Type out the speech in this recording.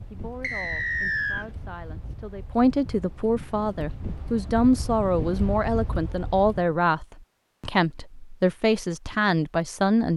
He bore it all in proud silence till they pointed to the poor father, whose dumb sorrow was more eloquent than all their wrath. Kempt, their faces tanned by sun and